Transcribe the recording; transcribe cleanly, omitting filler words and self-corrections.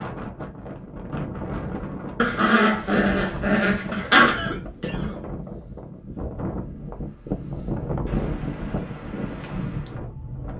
(no speech)